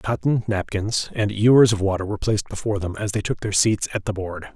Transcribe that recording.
Patten, napkins, and ewers of water were placed before them as they took their seats at the board.